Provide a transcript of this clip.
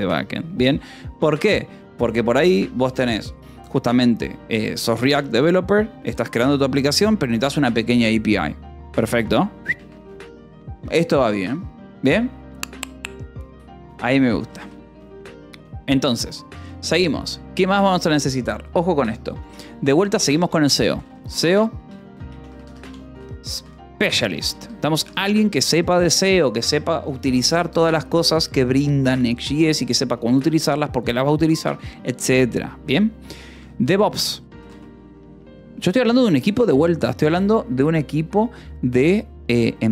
de backend. Bien, ¿por qué? Porque por ahí vos tenés justamente, sos React Developer, estás creando tu aplicación, pero necesitas una pequeña API. Perfecto. Esto va bien. ¿Bien? Ahí me gusta. Entonces, seguimos. ¿Qué más vamos a necesitar? Ojo con esto. De vuelta seguimos con el SEO. SEO Specialist. Estamos alguien que sepa de SEO, que sepa utilizar todas las cosas que brinda Next.js y que sepa cuándo utilizarlas, por qué las va a utilizar, etc. ¿Bien? DevOps. Yo estoy hablando de un equipo de vuelta. Estoy hablando de un equipo de